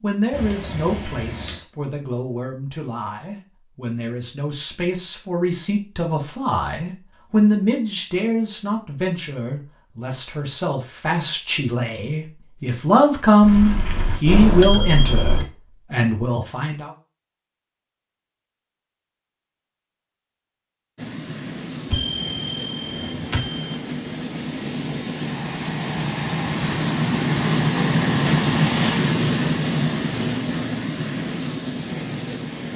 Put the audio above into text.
When there is no place for the glowworm to lie, when there is no space for receipt of a fly, when the midge dares not venture, lest herself fast she lay, if love come, he will enter, and will find out.